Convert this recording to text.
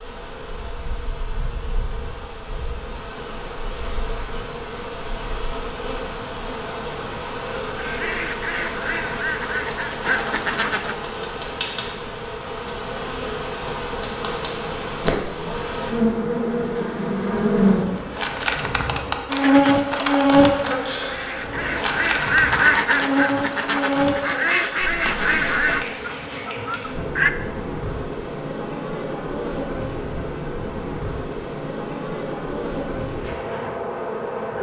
(no speech)